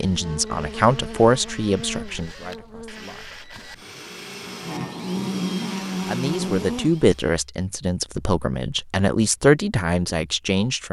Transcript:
engines on account of forest-tree obstructions right across the line. And these were the 2 bitterest incidents of the pilgrimage, and at least 30 times I exchanged